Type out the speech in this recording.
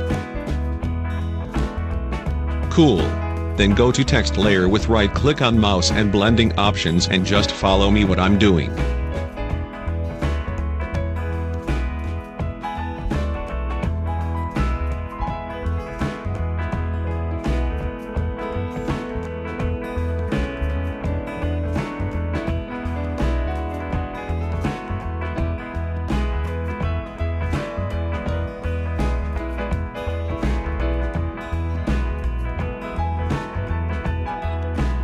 Cool. Then go to text layer with right click on mouse and blending options and just follow me what I'm doing.